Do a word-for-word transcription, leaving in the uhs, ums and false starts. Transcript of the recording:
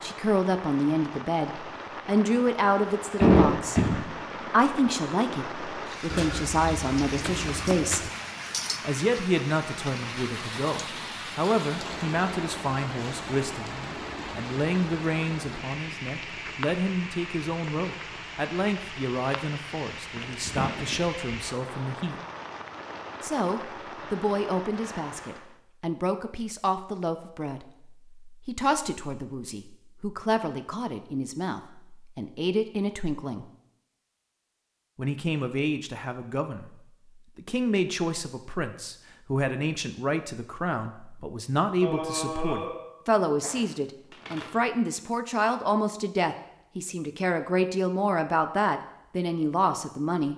She curled up on the end of the bed and drew it out of its little box. "I think she'll like it," with anxious eyes on Mother Fisher's face. As yet he had not determined whither to go. However, he mounted his fine horse, Gristan, and laying the reins upon his neck, let him take his own road. At length he arrived in a forest where he stopped to shelter himself from the heat. So, the boy opened his basket and broke a piece off the loaf of bread. He tossed it toward the Woozy, who cleverly caught it in his mouth and ate it in a twinkling. When he came of age to have a governor, the king made choice of a prince who had an ancient right to the crown, but was not able to support it. Fellow seized it and frightened this poor child almost to death. He seemed to care a great deal more about that than any loss of the money.